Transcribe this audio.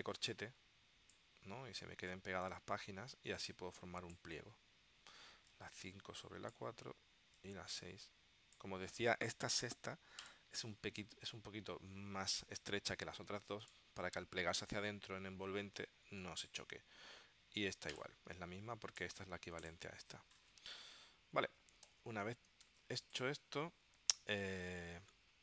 corchete, ¿no? Y se me queden pegadas las páginas y así puedo formar un pliego. La 5 sobre la 4 y la 6. Como decía, esta sexta es un poquito más estrecha que las otras dos para que al plegarse hacia adentro en envolvente no se choque. Y esta igual, es la misma porque esta es la equivalente a esta. Vale, una vez hecho esto,